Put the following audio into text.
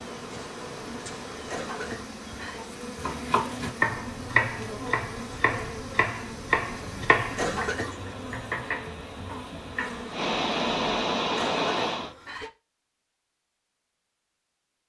(no speech)